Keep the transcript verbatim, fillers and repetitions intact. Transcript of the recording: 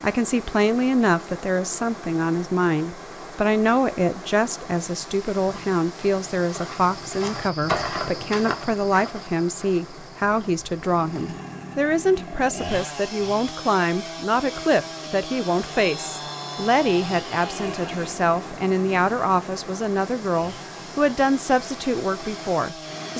I can see plainly enough that there is something on his mind, but I know it just as the stupid old hound feels there is a fox in the cover, but cannot for the life of him see how he's to draw him. There isn't a precipice that he won't climb, not a cliff that he won't face. Letty had absented herself, and in the outer office was another girl who had done substitute work before.